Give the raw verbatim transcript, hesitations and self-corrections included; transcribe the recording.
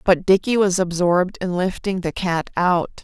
but Dickie was absorbed in lifting the cat out.